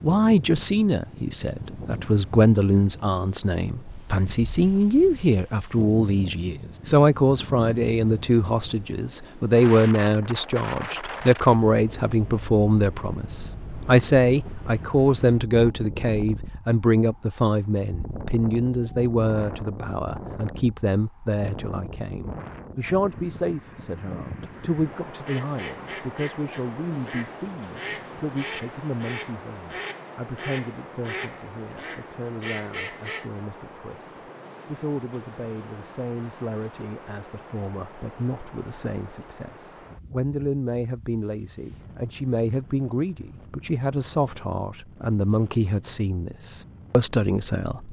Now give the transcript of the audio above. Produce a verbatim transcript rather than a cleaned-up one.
"Why, Josina," he said. That was Gwendolyn's aunt's name. "Fancy seeing you here after all these years." So I caused Friday and the two hostages, for they were now discharged, their comrades having performed their promise. I say, I caused them to go to the cave and bring up the five men, pinioned as they were to the bower, and keep them there till I came. "We shan't be safe," said her aunt, "till we've got to the island, because we shall really be thieves till we've taken the monkey home." I pretended at first not to hear, but turned round and saw Mister Twist. This order was obeyed with the same celerity as the former, but not with the same success. Gwendolyn may have been lazy, and she may have been greedy, but she had a soft heart, and the monkey had seen this. A studding sail.